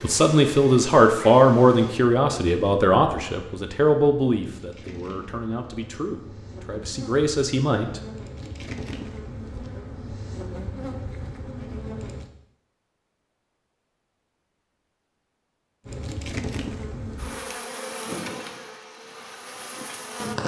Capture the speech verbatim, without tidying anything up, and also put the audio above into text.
What suddenly filled his heart far more than curiosity about their authorship was a terrible belief that they were turning out to be true, try to see grace as he might.